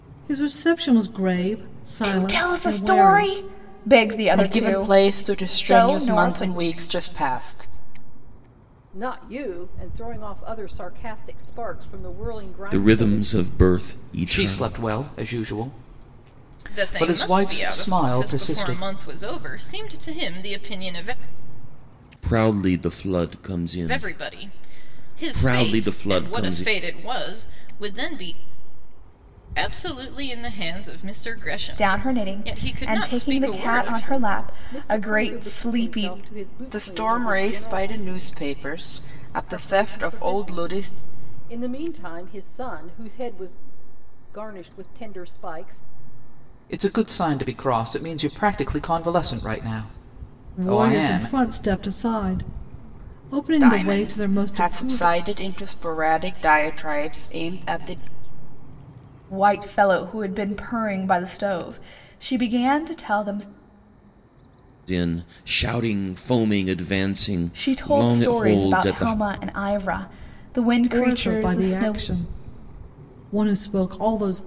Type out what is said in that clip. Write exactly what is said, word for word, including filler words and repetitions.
His reception was grave, silent. Can you tell us a story? Begged the other two. Given place to the strenuous so months and weeks just passed. Not you, and throwing off other sarcastic sparks from the whirling grind. The rhythms of birth each She slept well, as usual. The thing but his wife's smile persisted. Before a month was over, seemed to him the opinion of Proudly the flood comes in. Everybody. His Proudly fate, the flood and what comes a fate in. It was, would then be absolutely in the hands of Mister Gresham. Down her knitting, and taking the cat on her lap, a great sleepy... The storm raised by the newspapers at the theft of old Luddy's... In the meantime, his son, whose head was garnished with tender spikes... It's a good sign to be cross. It means you're practically convalescent right now. Warriors in front stepped aside, opening Diamonds the way to their most had subsided into sporadic diatribes aimed at the white fellow who had been purring by the stove. She began to tell them in shouting, foaming, advancing. She told long stories about Helma and Ivra, the wind creatures, by the snow action. One who spoke all those